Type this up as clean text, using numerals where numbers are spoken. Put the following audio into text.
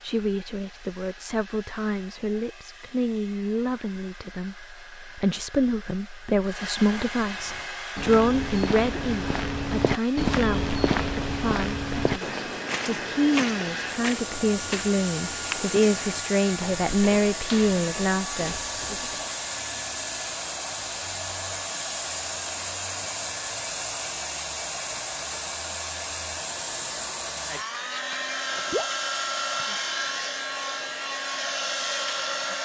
She reiterated the words several times, her lips clinging lovingly to them, and just below them there was a small device, drawn in red ink, a tiny flower with 5 petals, with keen eyes trying to pierce the gloom. His ears were strained to hear that merry peal of laughter.